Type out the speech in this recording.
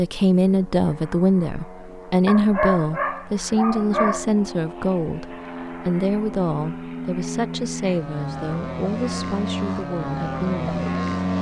There came in a dove at the window, and in her bill there seemed a little censer of gold, and therewithal there was such a savour as though all the spicery of the world had been in it.